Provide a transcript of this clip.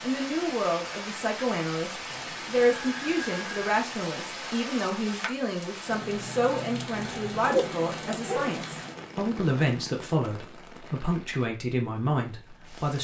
In the new world of the psychoanalyst, there is confusion for the rationalist, even though he is dealing with something so inferentially logical as a science. Horrible events that followed are punctuated in my mind by the